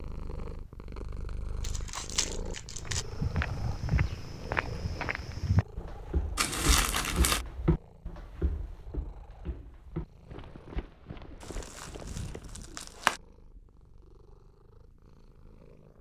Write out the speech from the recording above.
(no speech)